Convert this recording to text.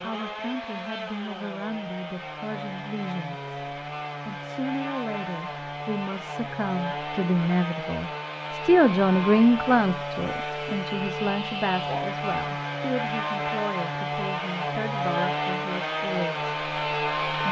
Our country had been overrun by the Trojan legion, and sooner or later we must succumb to the inevitable. Still Johnny Green clung to it, and to his lunch basket as well, should his employer to pay him $30 for his 2 weeks.